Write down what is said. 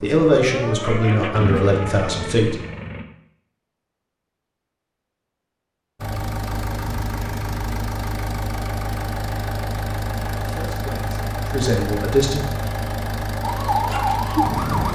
The elevation was probably not under 11,000 feet. Resemble a distant